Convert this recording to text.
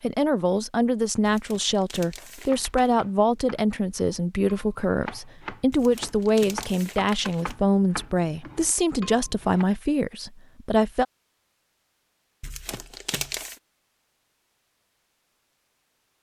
At intervals, under this natural shelter, there spread out vaulted entrances and beautiful curves, into which the waves came dashing with foam and spray. This seemed to justify my fears, but I felt